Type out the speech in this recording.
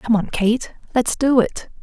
Come on, Kate, let's do it.